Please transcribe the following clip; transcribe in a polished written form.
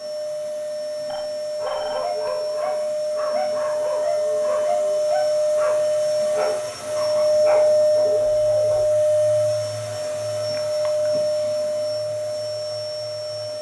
(no speech)